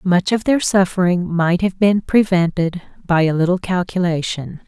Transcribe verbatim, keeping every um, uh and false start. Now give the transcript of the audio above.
Much of their suffering might have been prevented by a little calculation.